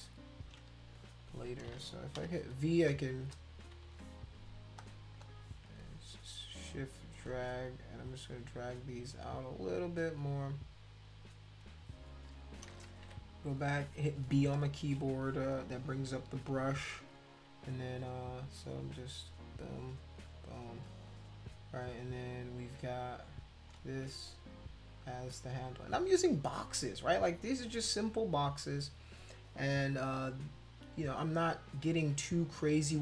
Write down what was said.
later. So if I hit V, I can shift drag, and I'm just going to drag these out a little bit more. Go back, hit B on my keyboard, that brings up the brush, and then so I'm just boom, boom, right, and then we've got this as the handle, and I'm using boxes, right? Like these are just simple boxes, and you know, I'm not getting too crazy